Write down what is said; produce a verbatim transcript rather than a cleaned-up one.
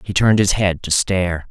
He turned his head to stare.